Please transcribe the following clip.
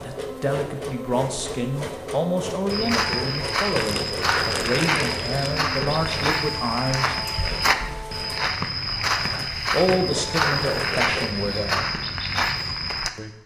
delicately bronzed skin, almost oriental in coloring, the radiant hair, the large liquid eyes. All the stigmata of passion were there.